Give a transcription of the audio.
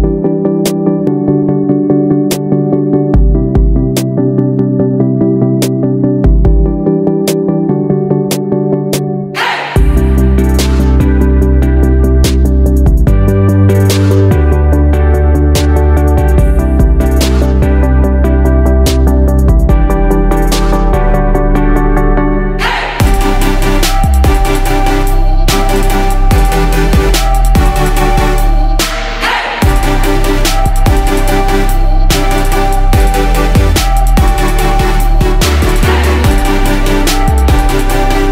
(no speech)